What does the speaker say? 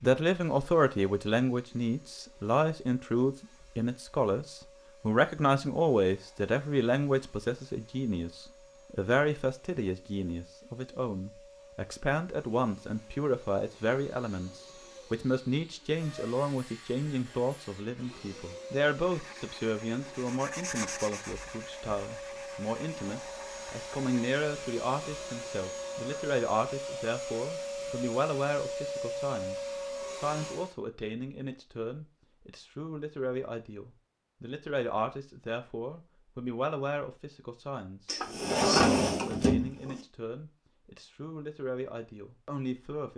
That living authority which language needs lies in truth in its scholars, who, recognizing always that every language possesses a genius, a very fastidious genius of its own, expand at once and purify its very elements, which must needs change along with the changing thoughts of living people. They are both subservient to a more intimate quality of good style, more intimate as coming nearer to the artist himself. The literary artist, therefore, should be well aware of physical science, science also attaining in its turn its true literary ideal. The literary artist, therefore, will be well aware of physical science, attaining in its turn its true literary ideal. Only further